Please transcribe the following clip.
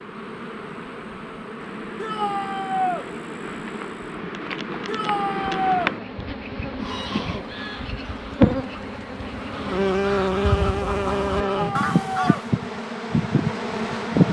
(no speech)